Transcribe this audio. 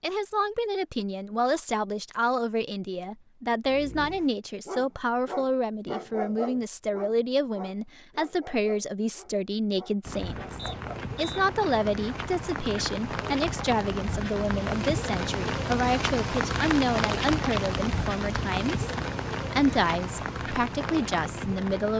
It has long been an opinion well established all over India that there is not in nature so powerful a remedy for removing the sterility of women as the prayers of these sturdy, naked saints. It's not the levity, dissipation, and extravagance of the women of this century arrived to a pitch unknown and unheard of in former times, and dies practically just in the middle of